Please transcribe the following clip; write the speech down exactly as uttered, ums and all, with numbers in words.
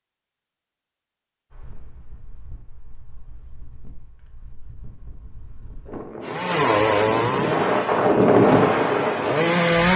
(no speech)